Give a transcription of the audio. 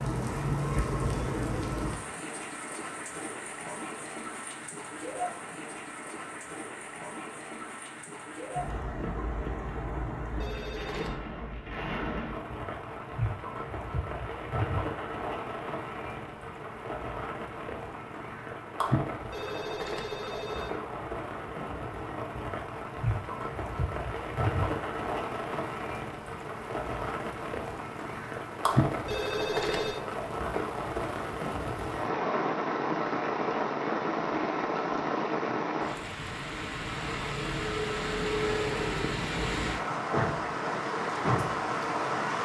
(no speech)